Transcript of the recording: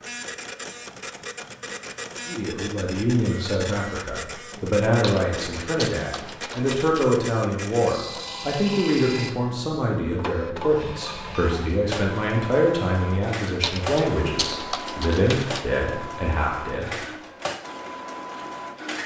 led the Union of South Africa, the banana riots in Trinidad, and the Turco-Italian War, I think the reader can form some idea of their importance. Firstly, I spent my entire time in the acquisition of languages, living, dead, and half-dead.